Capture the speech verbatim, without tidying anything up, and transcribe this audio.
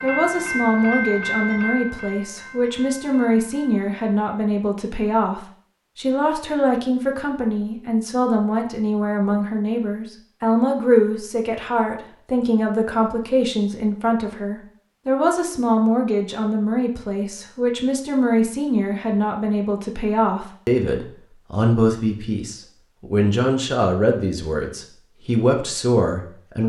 There was a small mortgage on the Murray place, which Mister Murray Senior had not been able to pay off. She lost her liking for company and seldom went anywhere among her neighbors. Alma grew sick at heart, thinking of the complications in front of her. There was a small mortgage on the Murray place, which Mister Murray Senior had not been able to pay off. David, on both be peace. When John Shaw read these words, he wept sore, and